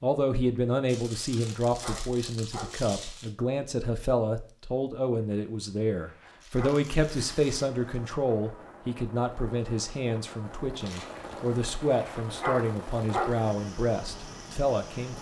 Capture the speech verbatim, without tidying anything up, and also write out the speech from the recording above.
Although he had been unable to see him drop the poison into the cup, a glance at Hafela told Owen that it was there. For though he kept his face under control, he could not prevent his hands from twitching, or the sweat from starting upon his brow and breast. Hafela came